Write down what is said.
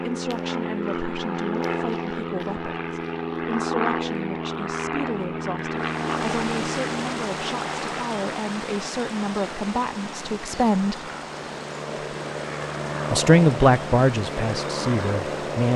Insurrection and repression do not fight with equal weapons. Insurrection, which is speedily exhausted, has only a certain number of shots to fire and a certain number of combatants to expend. A string of black barges passed Caesar,